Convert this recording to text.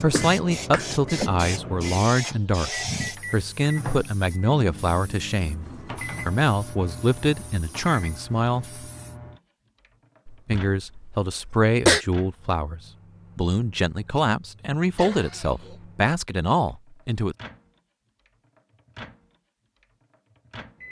Her slightly up-tilted eyes were large and dark. Her skin put a magnolia flower to shame. Her mouth was lifted in a charming smile. Fingers held a spray of jeweled flowers. Balloon gently collapsed and refolded itself, basket and all, into its